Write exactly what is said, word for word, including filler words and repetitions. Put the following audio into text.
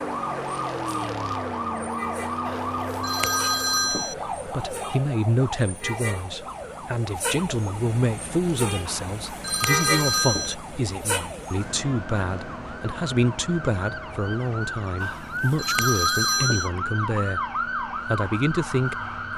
But he made no attempt to rise. And if gentlemen will make fools of themselves, it isn't your fault, is it now? Really too bad, and has been too bad for a long time, much worse than anyone can bear. And I begin to think